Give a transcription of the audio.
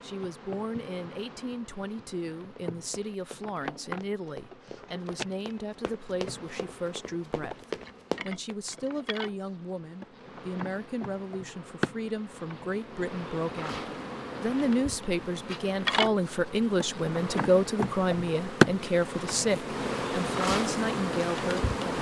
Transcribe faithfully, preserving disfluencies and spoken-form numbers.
She was born in eighteen twenty-two in the city of Florence in Italy and was named after the place where she first drew breath. When she was still a very young woman, the American Revolution for Freedom from Great Britain broke out. Then the newspapers began calling for English women to go to the Crimea and care for the sick, and Florence Nightingale heard